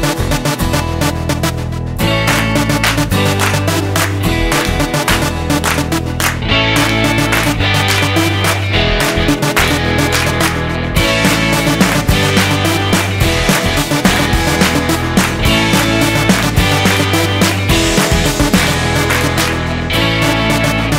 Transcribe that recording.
(no speech)